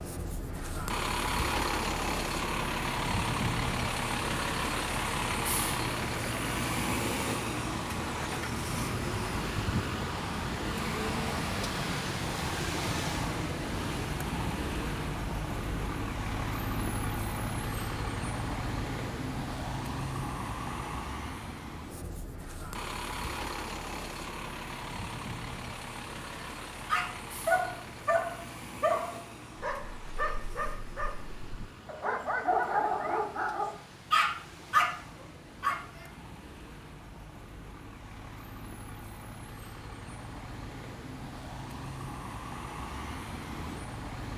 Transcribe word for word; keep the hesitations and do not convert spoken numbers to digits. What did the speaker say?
(no speech)